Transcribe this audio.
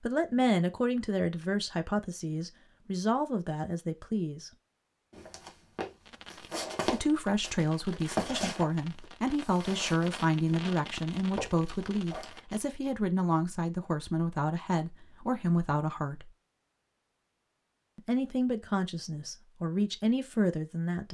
but let men, according to their diverse hypotheses, resolve of that as they please. 2 fresh trails would be sufficient for him, and he felt as sure of finding the direction in which both would lead, as if he had ridden alongside the horseman without a head, or him without a heart. Anything but consciousness, or reach any further than that